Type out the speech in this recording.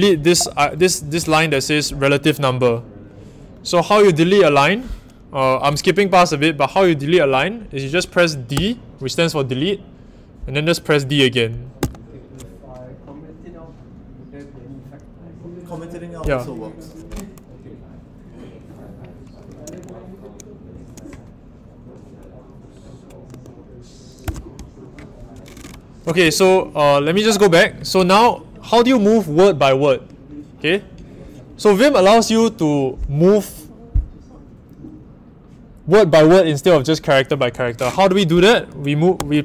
delete this line that says relative number. So how you delete a line, I'm skipping past a bit, but how you delete a line is you just press D, which stands for delete, and then just press D again. Commenting out also works. Okay, so let me just go back. So now, how do you move word by word? Okay, so Vim allows you to move word by word instead of just character by character. How do we do that? We